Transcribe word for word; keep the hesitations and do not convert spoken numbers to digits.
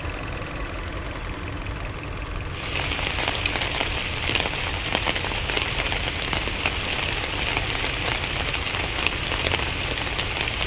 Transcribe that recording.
(no speech)